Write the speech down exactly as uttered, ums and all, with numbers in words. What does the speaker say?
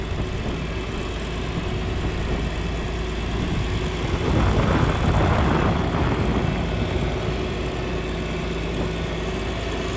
(no speech)